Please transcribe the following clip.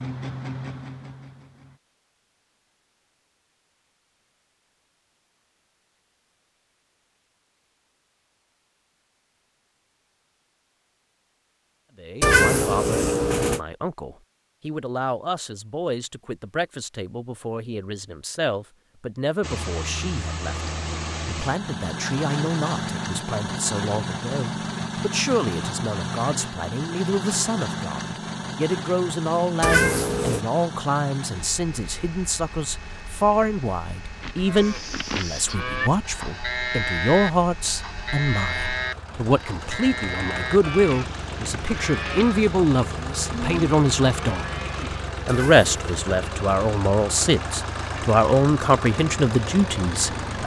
My father, my uncle. He would allow us as boys to quit the breakfast table before he had risen himself, but never before she had left it. Who planted that tree I know not, it was planted so long ago. But surely it is none of God's planting, neither of the Son of God. Yet it grows in all lands, and in all climes, and sends its hidden suckers far and wide, even, unless we be watchful, into your hearts and mine. But what completely won my goodwill was a picture of enviable loveliness painted on his left arm, and the rest was left to our own moral sins, to our own comprehension of the duties